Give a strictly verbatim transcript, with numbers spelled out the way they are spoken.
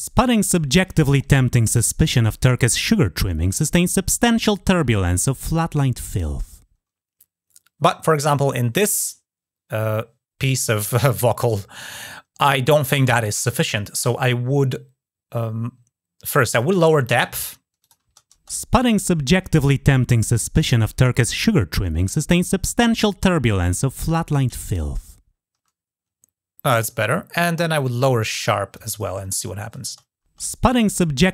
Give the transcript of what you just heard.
Spotting subjectively tempting suspicion of Turkey's sugar trimming sustains substantial turbulence of flatlined filth. But, for example, in this uh, piece of uh, vocal, I don't think that is sufficient. So I would, um, first, I would lower depth. Spotting subjectively tempting suspicion of Turkey's sugar trimming sustains substantial turbulence of flatlined filth. Uh, it's better. And then I would lower sharp as well and see what happens. Spotting subject